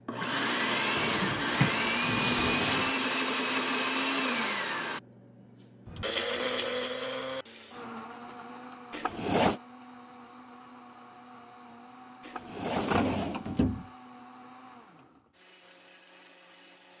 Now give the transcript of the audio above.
(no speech)